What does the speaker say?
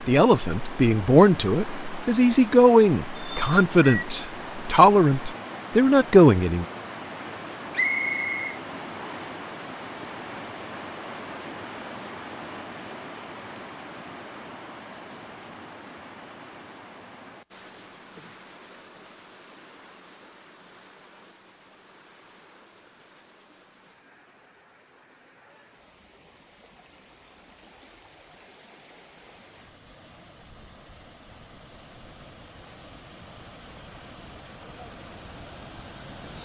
The elephant, being born to it, is easygoing, confident, tolerant. They were not going anywhere.